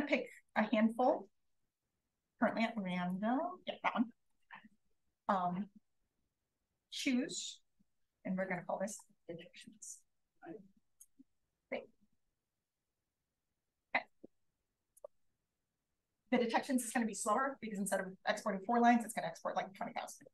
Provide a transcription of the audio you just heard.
pick a handful, currently at random. Yeah, that one. Choose, and we're gonna call this dejections. Okay. The dejections is gonna be slower because instead of exporting 4 lines, it's gonna export like 20,000.